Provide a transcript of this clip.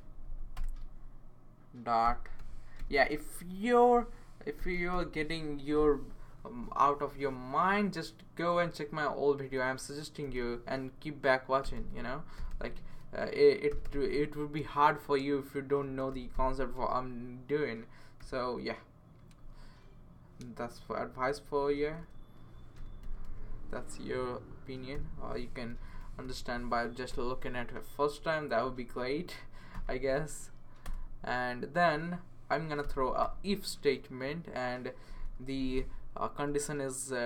dot. Yeah, if you're getting your out of your mind, just go and check my old video. I'm suggesting you, and keep back watching, you know, like it would be hard for you if you don't know the concept of what I'm doing. So yeah, that's for advice for you. That's your opinion, or you can understand by just looking at it first time. That would be great, I guess. And then I'm gonna throw a if statement, and the condition is